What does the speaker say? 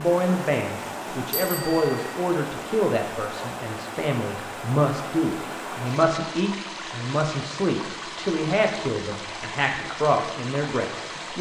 point bang, whichever boy was ordered to kill that person and his family must do it. And he mustn't eat and he mustn't sleep till he had killed them and hacked a cross in their breast.